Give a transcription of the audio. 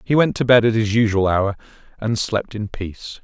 He went to bed at his usual hour and slept in peace.